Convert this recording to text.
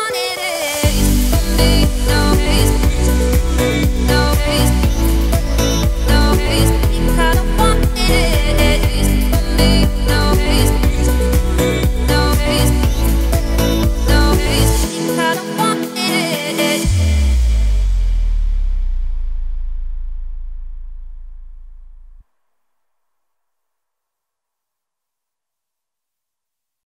(no speech)